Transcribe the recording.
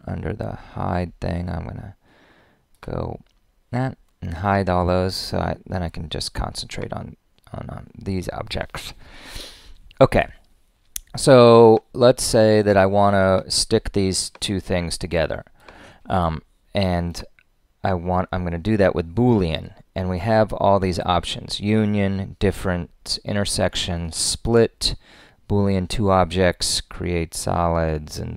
under the hide thing, I'm gonna go that and hide all those, so then I can just concentrate on these objects. Okay, so let's say that I want to stick these two things together, and I'm going to do that with Boolean, and we have all these options: union, different, intersection, split, Boolean two objects, create solids, and